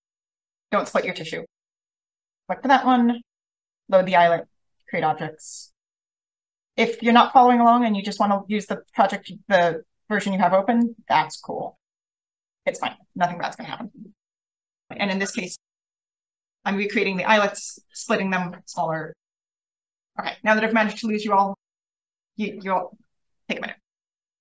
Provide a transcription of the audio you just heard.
Don't split your tissue. Click to that one, load the eyelet, create objects. If you're not following along and you just want to use the version you have open, that's cool. It's fine. Nothing bad's going to happen. And in this case, I'm recreating the eyelets, splitting them smaller. Okay, now that I've managed to lose you all, you'll take a minute.